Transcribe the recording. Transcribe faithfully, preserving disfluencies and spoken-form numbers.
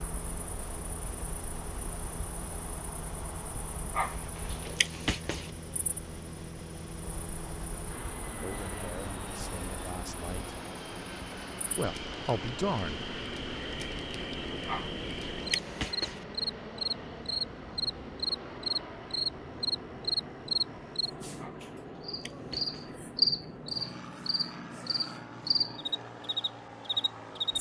Well, I'll be darned.